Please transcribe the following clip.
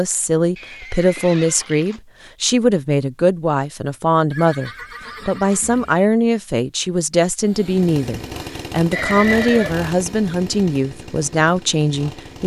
silly, pitiful Miss Greeb, she would have made a good wife and a fond mother, but by some irony of fate she was destined to be neither, and the comedy of her husband-hunting youth was now changing